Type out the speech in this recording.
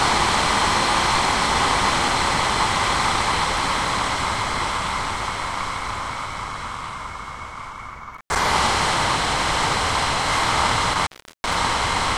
(no speech)